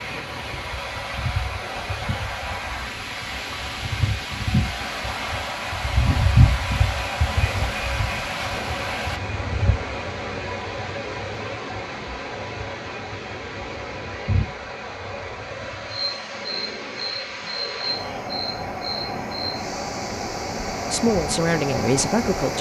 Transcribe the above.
Small surrounding areas of agriculture